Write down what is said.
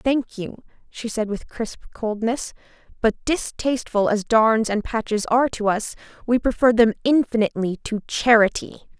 "Thank you," she said with crisp coldness, "but distasteful as darns and patches are to us, we prefer them infinitely to charity."